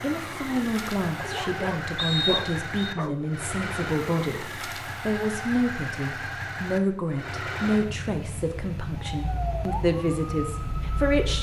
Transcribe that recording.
In a final glance she bent upon Victor's beaten and insensible body. There was no pity, no regret, no trace of compunction. The visitors, for it